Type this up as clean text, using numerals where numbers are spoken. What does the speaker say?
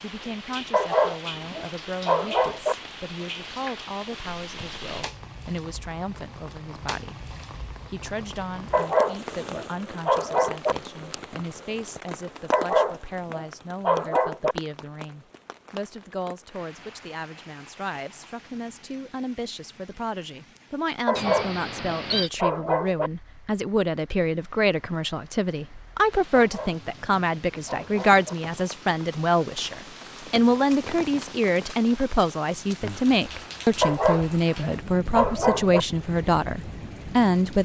He became conscious after a while of a growing weakness, but he had recalled all the powers of his will, and it was triumphant over his body. He trudged on feet that were unconscious of sensation, and his face, as if the flesh were paralyzed, no longer felt the beat of the rain. Most of the goals towards which the average man strives struck him as too unambitious for the prodigy. But my absence will not spell irretrievable ruin, as it would at a period of greater commercial activity. I prefer to think that Comrade Bickersdyke regards me as his friend and well-wisher, and will lend a courteous ear to any proposal I see fit to make. Searching through the neighborhood for a proper situation for her daughter, and with